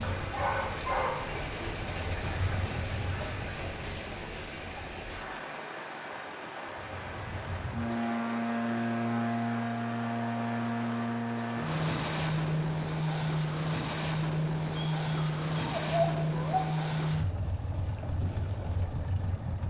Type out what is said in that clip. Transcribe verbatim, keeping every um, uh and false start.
(no speech)